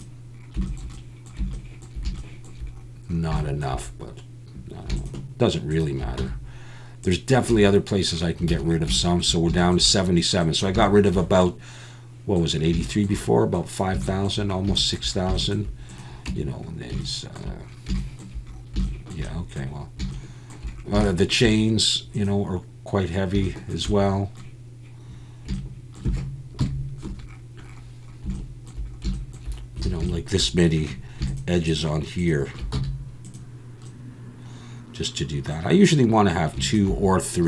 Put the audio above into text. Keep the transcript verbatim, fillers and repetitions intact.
not enough, but I don't know. Doesn't really matter. There's definitely other places I can get rid of some, so we're down to seventy-seven. So I got rid of about, what was it, eighty-three before, about five thousand, almost six thousand. You know, and there's, uh, yeah, okay, well. Uh, the chains, you know, are quite heavy as well. You know, like this many edges on here. Just to do that. I usually want to have two or three.